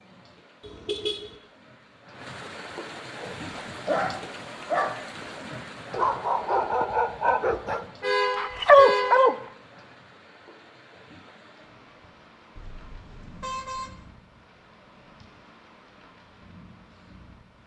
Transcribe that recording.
(no speech)